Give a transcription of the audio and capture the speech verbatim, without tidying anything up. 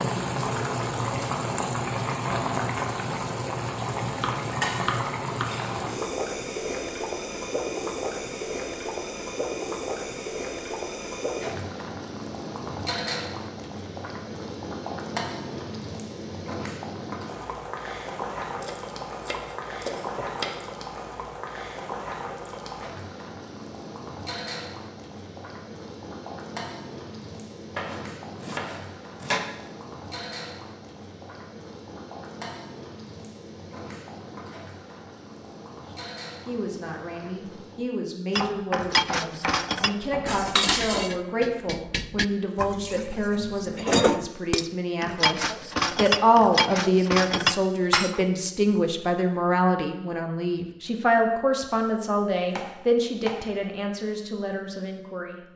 He was not Randy. He was Major Willard Holmes, and Kennicott and Carol were grateful when he divulged that Paris wasn't half as pretty as Minneapolis, that all of the American soldiers had been distinguished by their morality when on leave. She filed correspondence all day, then she dictated answers to letters of inquiry.